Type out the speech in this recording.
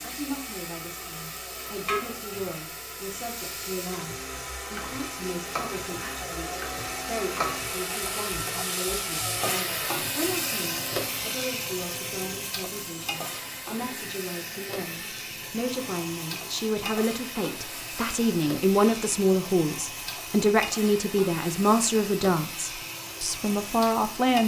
Catching up to me by this time, her dignity world was subject to alarm. Perhaps the most troublesome attribute spoke was his one on the relationship. When I came, a delivery of the Burmese presentation, a message arrived from Mary, notifying me she would have a little fete that evening in one of the smaller halls, and directing me to be there as master of the dance. From a far-off land